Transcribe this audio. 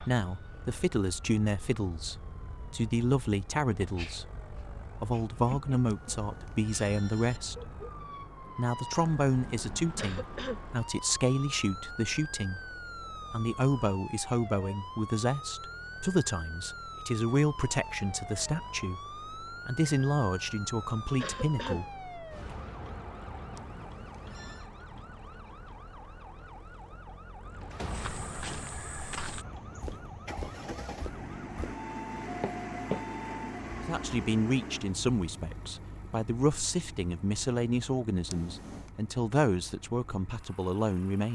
Now, the fiddlers tune their fiddles to the lovely taradiddles of old Wagner, Mozart, Bizet and the rest. Now the trombone is a tooting out its scaly chute the shooting, and the oboe is hoboing with a zest. At other times, it is a real protection to the statue, and is enlarged into a complete pinnacle. It's actually been reached in some respects by the rough sifting of miscellaneous organisms until those that were compatible alone remain.